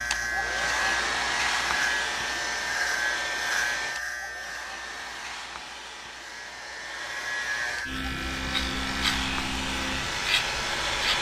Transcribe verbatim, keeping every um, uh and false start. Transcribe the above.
(no speech)